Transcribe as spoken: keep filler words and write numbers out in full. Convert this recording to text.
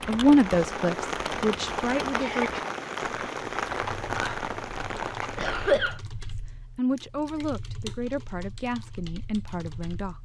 of one of those cliffs, which brightly diverged and which overlooked the greater part of Gascony and part of Languedoc.